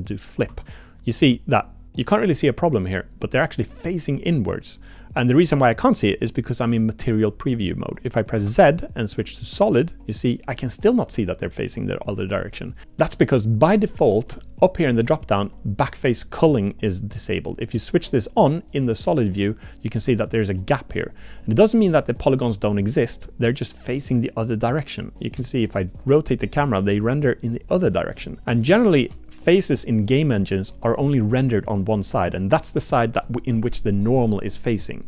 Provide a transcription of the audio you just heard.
to flip. You see that you can't really see a problem here, but they're actually facing inwards. And the reason why I can't see it is because I'm in material preview mode. If I press Z and switch to solid, you see I can still not see that they're facing the other direction. That's because by default, up here in the dropdown, backface culling is disabled. If you switch this on in the solid view, you can see that there's a gap here. And it doesn't mean that the polygons don't exist, they're just facing the other direction. You can see if I rotate the camera, they render in the other direction. And generally, faces in game engines are only rendered on one side, and that's the side in which the normal is facing.